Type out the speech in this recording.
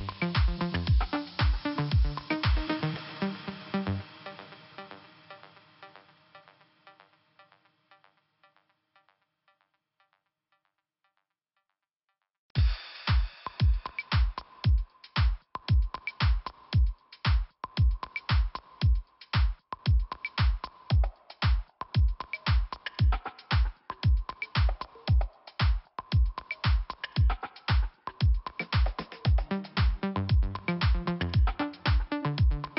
(no speech)